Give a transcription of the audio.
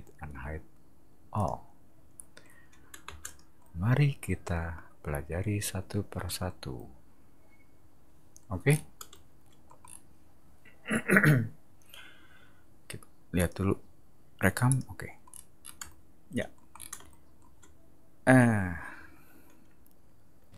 and hide all. Mari kita pelajari satu persatu. Oke. Kita lihat dulu rekam. Oke. Ya.